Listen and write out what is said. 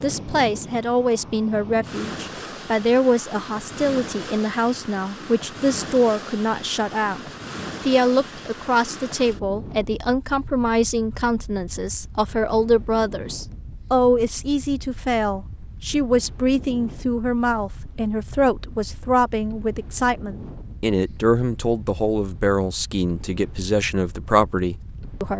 This place had always been her refuge, but there was a hostility in the house now which this door could not shut out. Thea looked across the table at the uncompromising countenances of her older brothers. "Oh, it's easy to fail." She was breathing through her mouth, and her throat was throbbing with excitement. In it, Durham told the whole of Beryl's scheme to get possession of the property.